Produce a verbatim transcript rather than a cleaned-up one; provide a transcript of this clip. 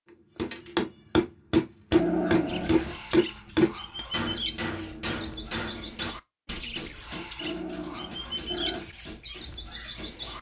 (no speech)